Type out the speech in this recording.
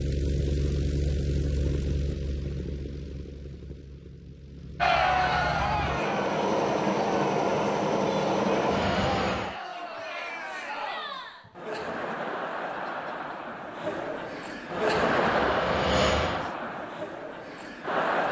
(no speech)